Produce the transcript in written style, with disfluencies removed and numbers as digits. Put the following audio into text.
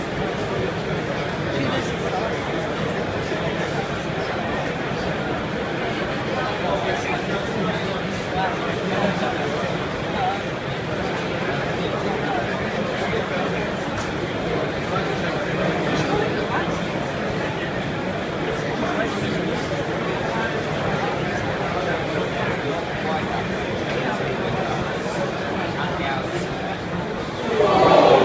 (no speech)